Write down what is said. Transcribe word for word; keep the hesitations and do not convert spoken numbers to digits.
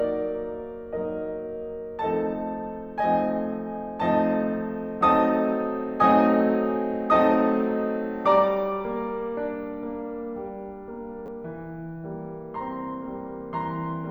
(no speech)